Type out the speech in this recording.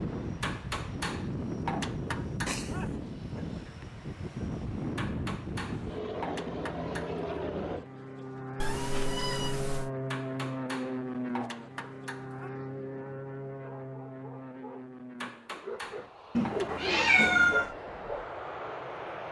(no speech)